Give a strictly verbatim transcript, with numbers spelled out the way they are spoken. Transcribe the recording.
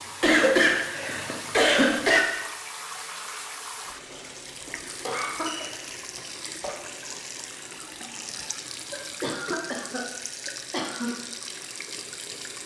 (no speech)